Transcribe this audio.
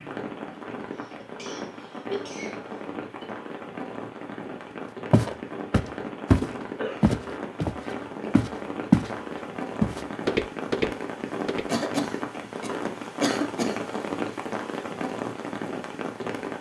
(no speech)